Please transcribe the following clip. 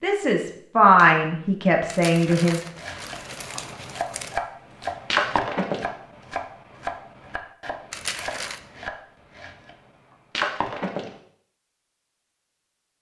This is fine, he kept saying to his